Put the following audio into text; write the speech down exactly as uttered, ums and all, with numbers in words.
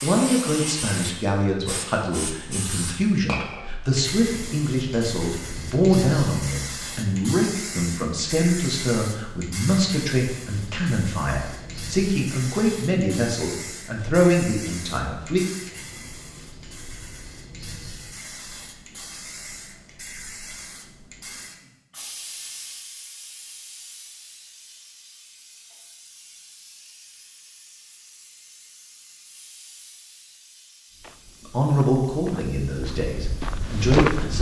While the great Spanish galleons were huddled in confusion, the swift English vessels bore down on them and raked them from stem to stern with musketry and cannon fire, sinking a great many vessels and throwing the entire fleet. Honourable calling in those days, enjoyed